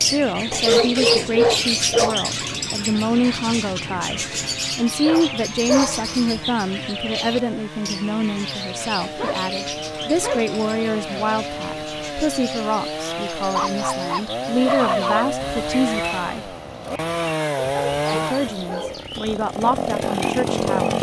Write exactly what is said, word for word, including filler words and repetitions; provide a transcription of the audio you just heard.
Cyril said he was the great chief squirrel of the Moaning Congo tribe, and seeing that Jane was sucking her thumb and could evidently think of no name for herself, he added, "This great warrior is Wildcat, Pussy for Rocks, we call it in this land, leader of the vast Fatizi tribe, the clergyman's, where you got locked up on the church tower